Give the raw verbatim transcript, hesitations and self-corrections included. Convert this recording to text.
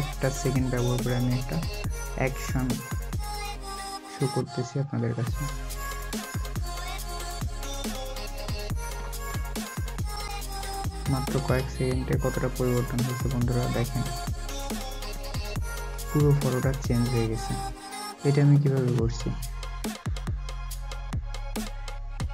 একটা সেকেন্ড ব্যবহার করে আমি একটা অ্যাকশন শো করতেছি আপনাদের কাছে। মাত্র কয়েক সেকেন্ডে কতটা পরিবর্তন হয়েছে বন্ধুরা দেখেন, পুরো ফটোটা চেঞ্জ হয়ে গেছে। এটা আমি কিভাবে করছি